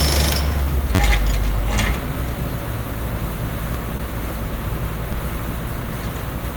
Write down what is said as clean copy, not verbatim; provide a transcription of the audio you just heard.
(no speech)